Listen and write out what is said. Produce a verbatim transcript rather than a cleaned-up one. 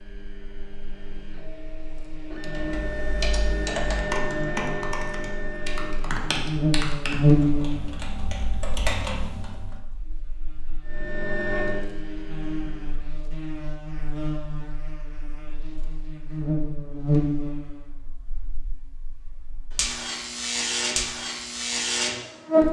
(no speech)